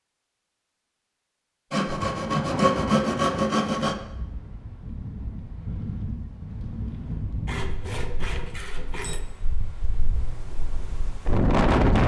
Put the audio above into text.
(no speech)